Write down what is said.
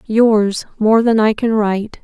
Yours, more than I can write.